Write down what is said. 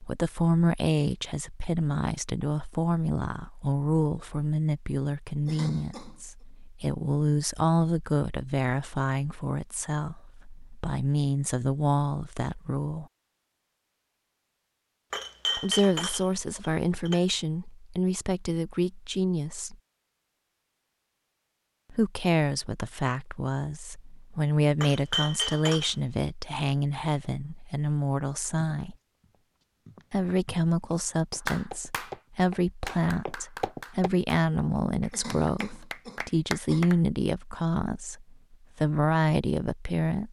what the former age has epitomized into a formula or rule for manipular convenience, it will lose all the good of verifying for itself by means of the wall of that rule. Observe the sources of our information in respect to the Greek genius. Who cares what the fact was, when we have made a constellation of it to hang in heaven, an immortal sign? Every chemical substance, every plant, every animal in its growth teaches the unity of cause, the variety of appearance,